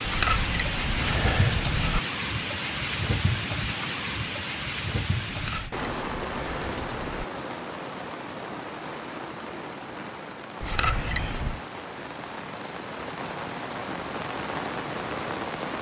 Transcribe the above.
(no speech)